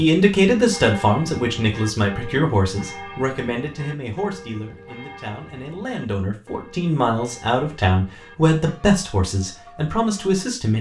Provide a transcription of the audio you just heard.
He indicated the stud farms at which Nicholas might procure horses, recommended to him a horse dealer in the town and a landowner 14 miles out of town who had the best horses, and promised to assist him in